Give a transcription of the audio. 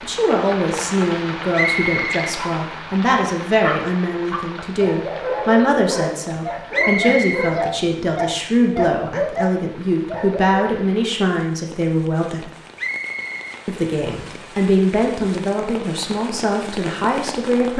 Children are always sneering at girls who don't dress well, and that is a very unmanly thing to do. My mother said so, and Josie felt that she had dealt a shrewd blow at the elegant youth who bowed at many shrines if they were well bent of the game, and being bent on developing her small self to the highest degree of